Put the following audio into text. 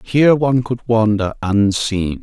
Here one could wander unseen,